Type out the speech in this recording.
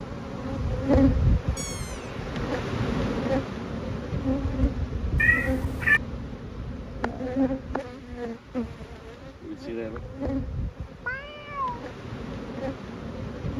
You see that?